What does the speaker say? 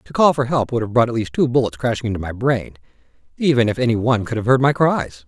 To call for help would have brought at least 2 bullets crashing into my brain, even if any one could have heard my cries.